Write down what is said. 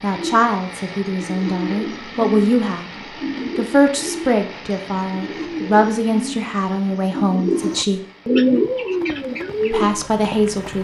"Now, child," said he to his own daughter, "what will you have?" "The first sprig, dear father, that rubs against your hat on your way home," said she. He passed by the hazel tree